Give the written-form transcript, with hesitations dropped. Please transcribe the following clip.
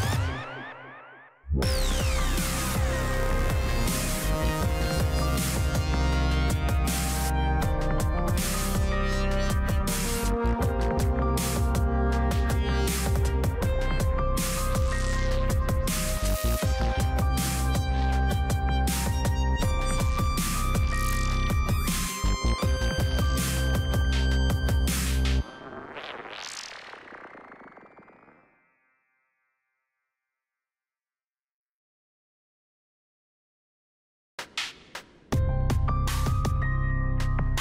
(no speech)